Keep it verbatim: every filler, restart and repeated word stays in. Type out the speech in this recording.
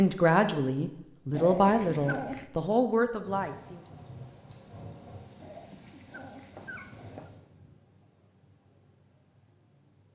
And gradually, little by little, the whole worth of life seemed to...